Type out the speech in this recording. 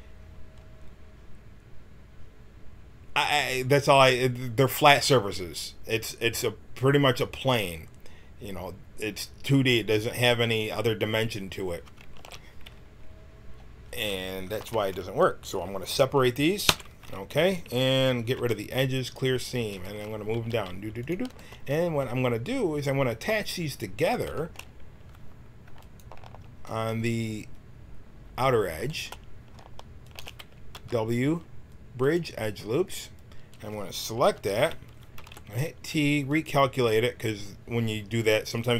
That's all. They're flat surfaces. It's pretty much a plane. You know, it's 2D. It doesn't have any other dimension to it, and that's why it doesn't work. So I'm going to separate these, okay, and get rid of the edges, clear seam, and I'm going to move them down. And what I'm going to do is I'm going to attach these together on the outer edge. W bridge edge loops. I'm going to select that. I hit T, recalculate it, because when you do that, sometimes